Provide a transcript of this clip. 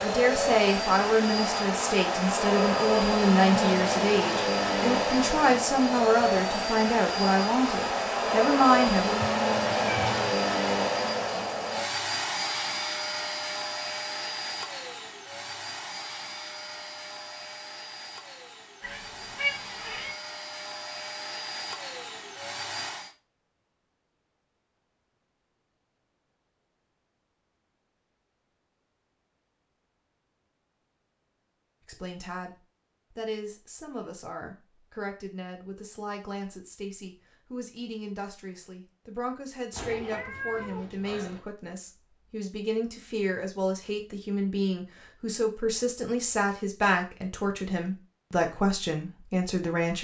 I dare say if I were a minister of state instead of an old woman 90 years of age, I would contrive somehow or other to find out what I wanted. Never mind, never mind. Explained Tad. That is, some of us are, corrected Ned with a sly glance at Stacy, who was eating industriously. The bronco's head straightened out before him with amazing quickness. He was beginning to fear as well as hate the human being who so persistently sat his back and tortured him. That question, answered the rancher.